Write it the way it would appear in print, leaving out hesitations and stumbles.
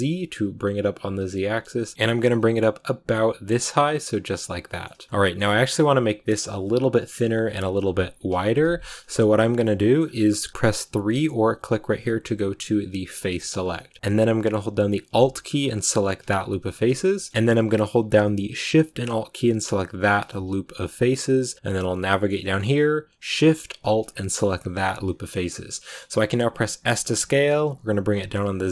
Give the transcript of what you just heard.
Z to bring it up on the Z axis, and I'm going to bring it up about this high, so just like that. All right, now I actually want to make this a little bit thinner and a little bit wider, so what I'm going to do is press 3 or click right here to go to the face select, and then I'm going to hold down the Alt key and select that loop of faces, and then I'm going to hold down the Shift and Alt key and select that loop of faces, and then I'll navigate down here, Shift, Alt, and select that loop of faces. So I can now press S to scale. We're going to bring it down on the